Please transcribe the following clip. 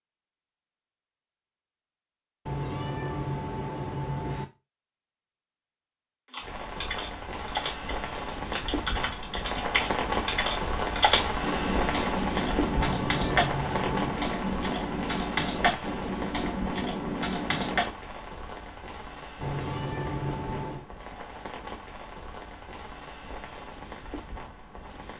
(no speech)